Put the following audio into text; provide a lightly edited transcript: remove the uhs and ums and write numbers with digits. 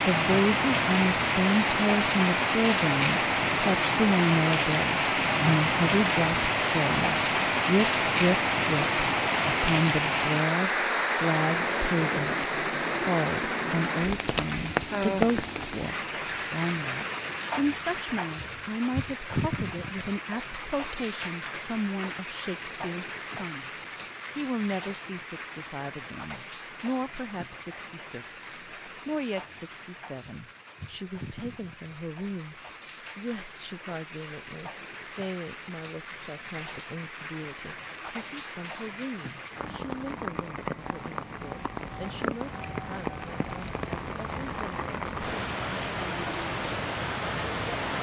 The vases on the same terrace in the foreground touched the one no above, and the heavy drops fell, drip, drip, drip, upon the broad flagged table, called in old times the Ghost's Walk. Only, in such mass I might have coupled it with an apt quotation from one of Shakespeare's sonnets. He will never see 65 again, nor perhaps 66, nor yet 67. She was taken from her room. "Yes," she cried vehemently, saying my look of sarcastic incredulity. "Taken from her room. She never went of her own accord, and she most entirely left unspent every dollar and pence I had freely given her to spend.